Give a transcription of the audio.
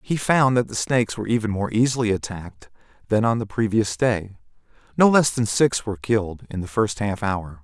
He found that the snakes were even more easily attacked than on the previous day. No less than 6 were killed in the first half hour.